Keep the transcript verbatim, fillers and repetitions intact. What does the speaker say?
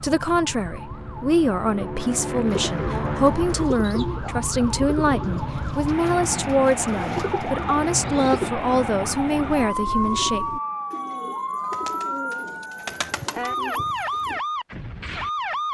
To the contrary, we are on a peaceful mission, hoping to learn, trusting to enlighten, with malice towards none, but honest love for all those who may wear the human shape.